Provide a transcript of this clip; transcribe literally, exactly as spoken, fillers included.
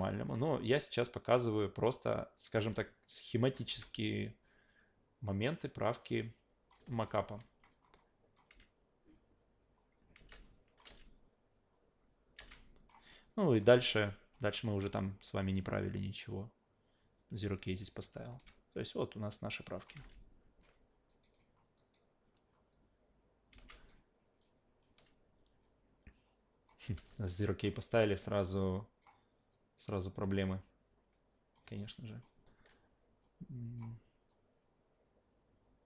Но я сейчас показываю просто, скажем так, схематические моменты правки макапа. Ну и дальше, дальше мы уже там с вами не правили ничего. Zero K здесь поставил. То есть вот у нас наши правки. Zero K поставили, сразу, сразу проблемы, конечно же.